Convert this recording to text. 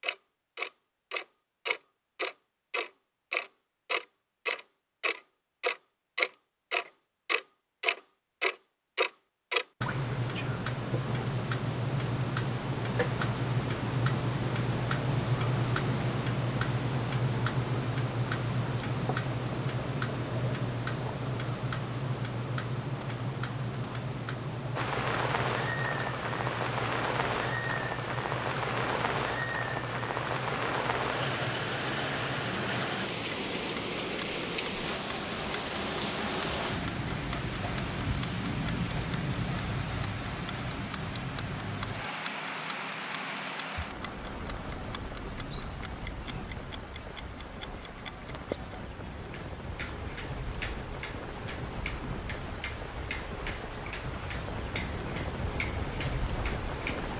(no speech)